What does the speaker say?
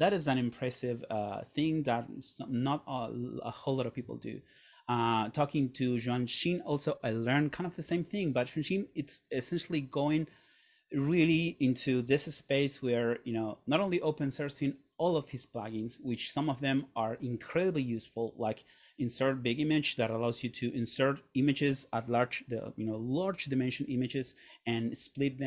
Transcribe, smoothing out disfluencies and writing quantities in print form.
that is an impressive thing that not a whole lot of people do. Talking to Xuanxin also, I learned kind of the same thing, but Xuanxin, it's essentially going really into this space where, you know, not only open sourcing all of his plugins, which some of them are incredibly useful, like insert big image that allows you to insert images at large, large dimension images and split them